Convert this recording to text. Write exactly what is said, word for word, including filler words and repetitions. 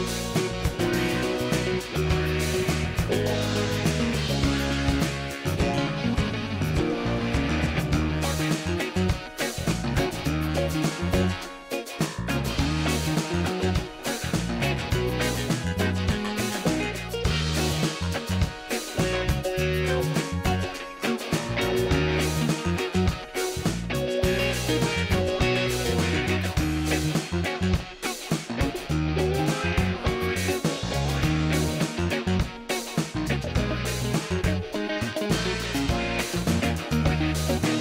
(no speech)